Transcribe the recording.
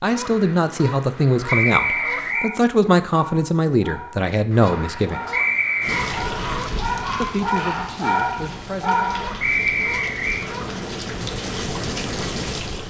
I still did not see how the thing was coming out, but such was my confidence in my leader that I had no misgivings. The features of the tea was present.